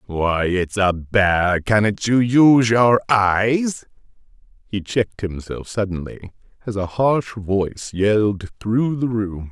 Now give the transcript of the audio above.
Why, it's a bear. Can't you use your eyes?" He checked himself suddenly, as a harsh voice yelled through the room.